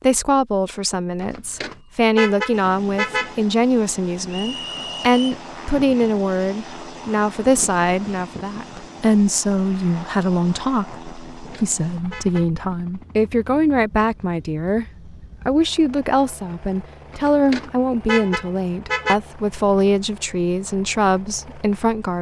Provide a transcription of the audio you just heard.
They squabbled for some minutes, Fanny looking on with ingenuous amusement, and putting in a word, now for this side, now for that. "And so you had a long talk," he said, to gain time. "If you're going right back, my dear, I wish you'd look Elsa up and tell her I won't be in till late." With foliage of trees and shrubs in front garden.